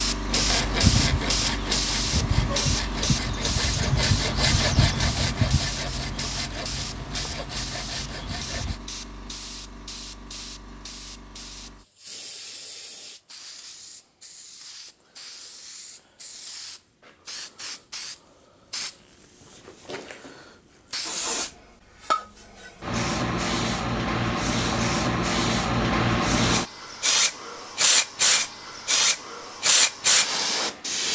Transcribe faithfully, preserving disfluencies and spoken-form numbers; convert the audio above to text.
(no speech)